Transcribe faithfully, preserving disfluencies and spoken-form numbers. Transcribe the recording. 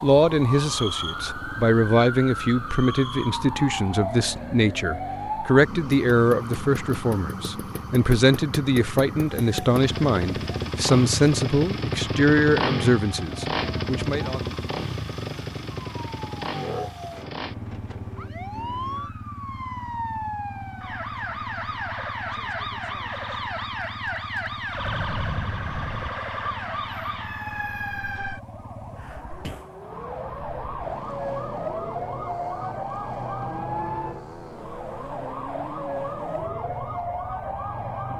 Laud and his associates, by reviving a few primitive institutions of this nature, corrected the error of the first reformers, and presented to the affrighted and astonished mind some sensible exterior observances, which might often...